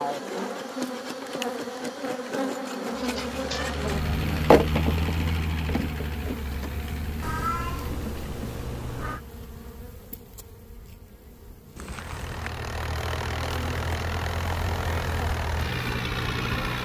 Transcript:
(no speech)